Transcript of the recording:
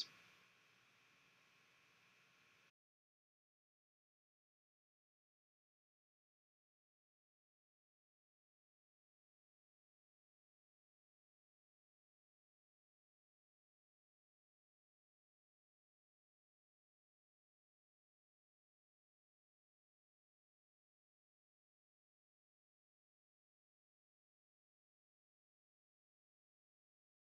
(no speech)